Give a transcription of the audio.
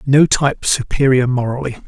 no type superior morally.